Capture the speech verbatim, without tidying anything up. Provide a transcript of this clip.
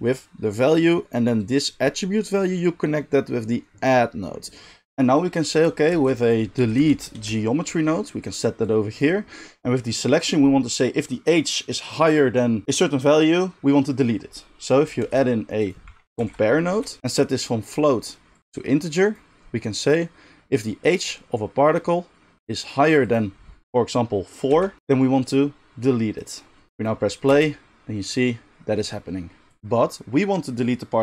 with the value, and then this attribute value, you connect that with the add node. And now we can say, okay, with a delete geometry node, we can set that over here. And with the selection, we want to say if the age is higher than a certain value, we want to delete it. So if you add in a compare node and set this from float to integer, we can say if the age of a particle is higher than, for example, four, then we want to delete it. We now press play and you see that is happening. But we want to delete the particle